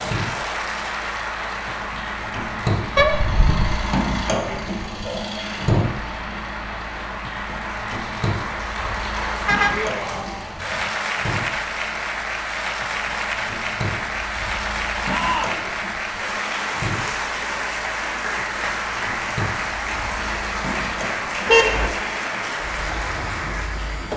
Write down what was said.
(no speech)